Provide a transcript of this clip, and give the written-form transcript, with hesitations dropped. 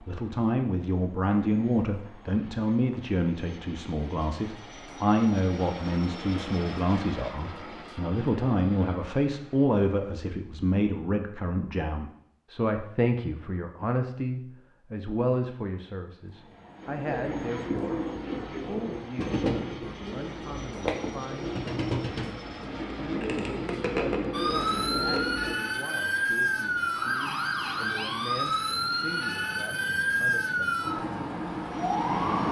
Little time with your brandy and water. Don't tell me that you only take 2 small glasses. I know what men's 2 small glasses are. In a little time you'll have a face all over as if it was made of red currant jam. So I thank you for your honesty as well as for your services. I had, therefore, full view of uncommonly fine